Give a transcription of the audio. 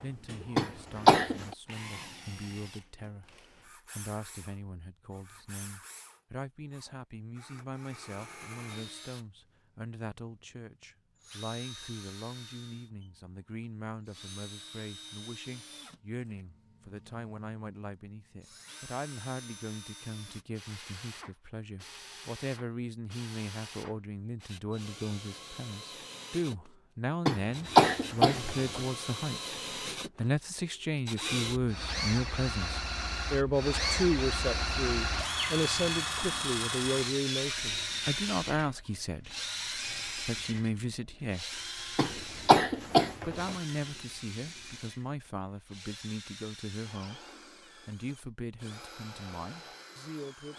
Linton here started in a slumber in bewildered terror, and asked if anyone had called his name. But I've been as happy musing by myself among those stones under that old church, lying through the long June evenings on the green mound of her mother's grave, and wishing, yearning for the time when I might lie beneath it. But I'm hardly going to come to give Mr. Heathcliff pleasure, whatever reason he may have for ordering Linton to undergo this penance. Do, now and then, ride clear towards the height, and let us exchange a few words in your presence. Air bubbles too were set free, and ascended quickly with a rotary motion. I do not ask, he said, that she may visit here. But am I never to see her, because my father forbids me to go to her home, and you forbid her to come to mine? Zeal to